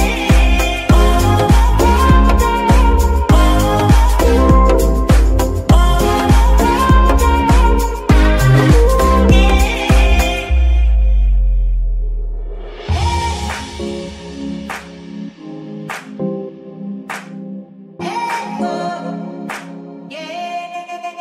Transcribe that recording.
(no speech)